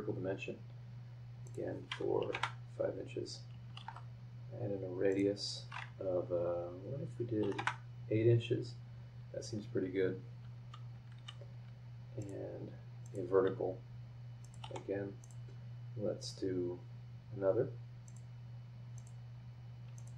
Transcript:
dimension, again for 5 inches, and in a radius of, what if we did 8 inches? That seems pretty good. And a vertical, again, let's do another.